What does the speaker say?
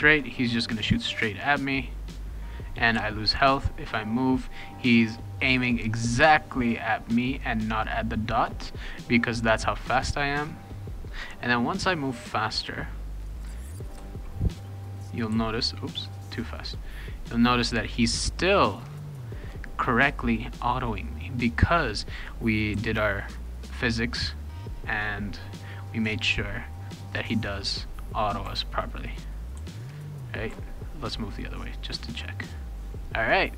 straight, he's just going to shoot straight at me, and I lose health. If I move, he's aiming exactly at me and not at the dot, because that's how fast I am. And then once I move faster, you'll notice, oops, too fast. You'll notice that he's still correctly autoing me, because we did our physics and we made sure that he does auto us properly. Right, let's move the other way just to check. All right,